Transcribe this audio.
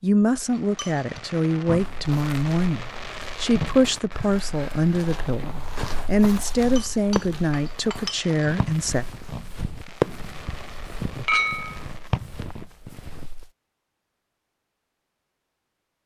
You mustn't look at it till you wake tomorrow morning." She pushed the parcel under the pillow, and instead of saying good night, took a chair and sat.